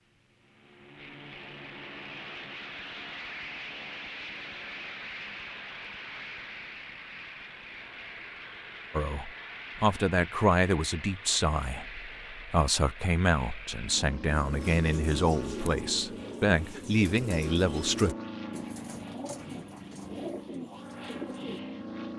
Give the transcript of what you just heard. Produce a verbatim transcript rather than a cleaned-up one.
After that cry, there was a deep sigh. Asa came out and sank down again in his old place, back leaving a level strip.